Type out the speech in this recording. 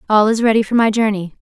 All is ready for my journey.